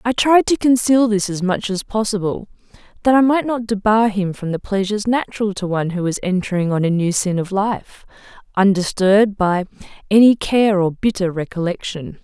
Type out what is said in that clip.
I tried to conceal this as much as possible, that I might not debar him from the pleasures natural to one who was entering on a new scene of life, undisturbed by any care or bitter recollection.